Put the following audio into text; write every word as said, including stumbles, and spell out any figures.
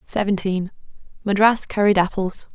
seventeen. Madras curried apples.